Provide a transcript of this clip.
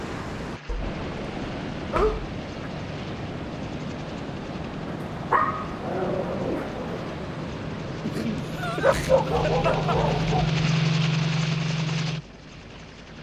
(no speech)